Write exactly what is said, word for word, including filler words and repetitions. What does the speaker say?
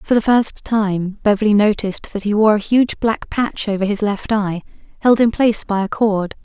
For the first time, Beverly noticed that he wore a huge black patch over his left eye, held in place by a cord.